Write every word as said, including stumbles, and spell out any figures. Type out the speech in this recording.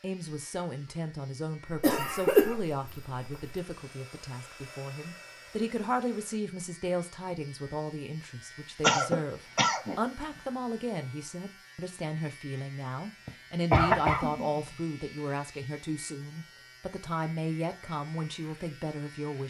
Ames was so intent on his own purpose and so fully occupied with the difficulty of the task before him that he could hardly receive Missus Dale's tidings with all the interest which they deserve. "Unpack them all again," he said. "I understand her feeling now, and indeed I thought all through that you were asking her too soon, but the time may yet come when she will think better of your wishes.